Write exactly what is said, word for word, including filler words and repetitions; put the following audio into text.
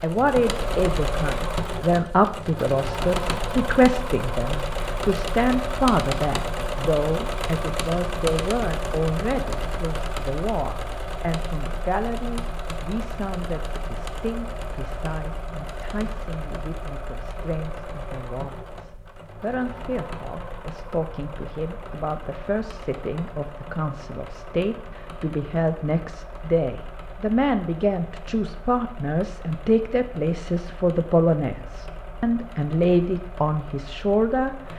awarded Abraham them up to the roster, requesting them to stand farther back, though as it was they were already close to the wall, and from the gallery resounded the distinct, precise, enticingly rhythmical strains of the waltz. Baron Fairfax was talking to him about the first sitting of the Council of State to be held next day. The men began to choose partners and take their places for the polonaise, and, and laid it on his shoulder